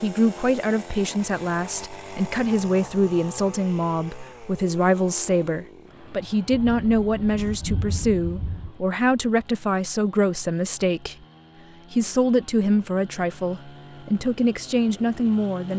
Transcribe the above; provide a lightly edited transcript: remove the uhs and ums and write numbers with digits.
He grew quite out of patience at last, and cut his way through the insulting mob with his rival's sabre. But he did not know what measures to pursue, or how to rectify so gross a mistake. He sold it to him for a trifle, and took in exchange nothing more than